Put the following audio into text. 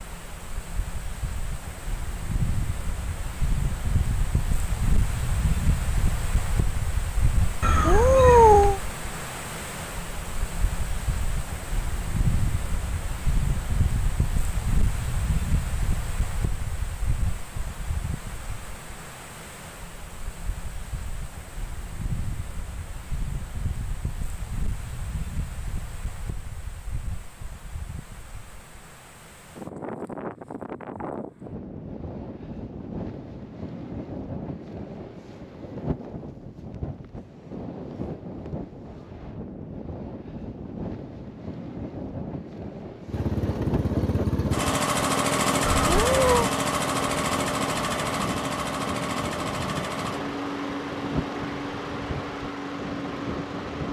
(no speech)